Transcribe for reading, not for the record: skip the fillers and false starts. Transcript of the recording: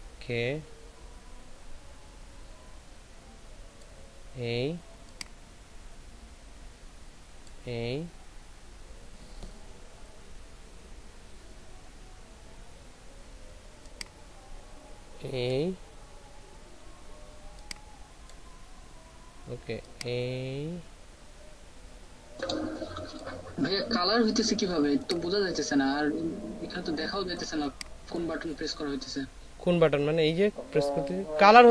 K A okay ভাইয়া colour হইতেছে কিভাবে তো বোঝা যাইতেছে না আর এখানে তো দেখাও যাইতেছে না কোন বাটন প্রেস করা হইতেছে কোন বাটন মানে এই যে প্রেস করতে কালার